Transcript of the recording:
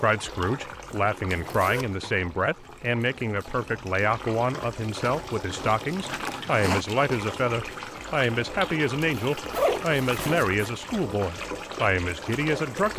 cried Scrooge, laughing and crying in the same breath, and making a perfect Laocoon of himself with his stockings. "I am as light as a feather. I am as happy as an angel. I am as merry as a schoolboy. I am as giddy as a drunken